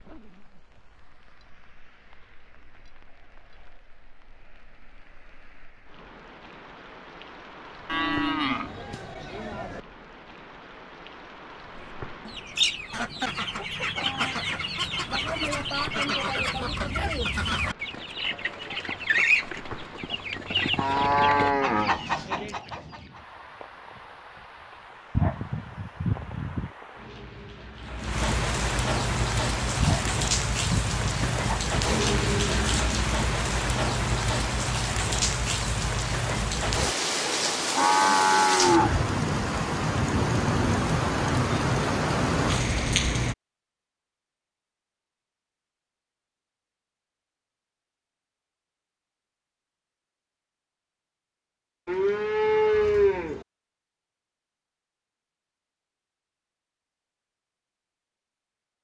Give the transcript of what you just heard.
(no speech)